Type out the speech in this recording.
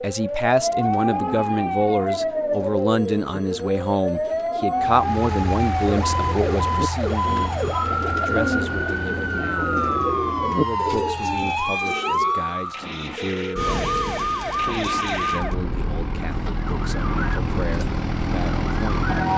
As he passed in one of the government volors over London on his way home, he had caught more than one glimpse of what was preceding him. Addresses were delivered now and then. Little books were being published as guides to the inferior ranks, curiously resembling the old Catholic books of mental prayer, about a point